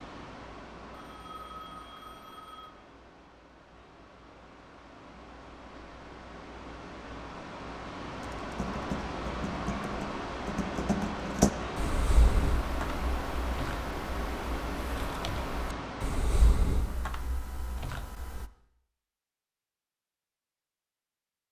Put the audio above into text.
(no speech)